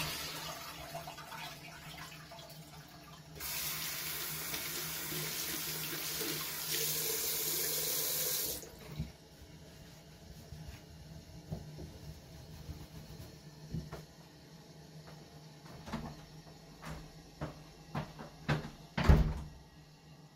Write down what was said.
(no speech)